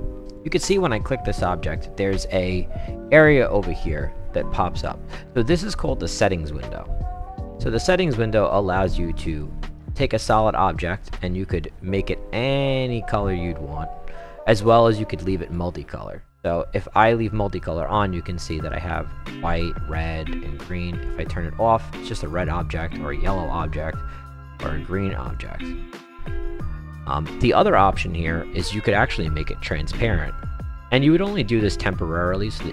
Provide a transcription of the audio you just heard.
You can see when I click this object, there's a area over here that pops up. So this is called the settings window. So the settings window allows you to take a solid object and you could make it any color you'd want, as well as you could leave it multicolor. So if I leave multicolor on, you can see that I have white, red, and green. If I turn it off, it's just a red object or a yellow object or a green object. The other option here is you could actually make it transparent, and you would only do this temporarily so that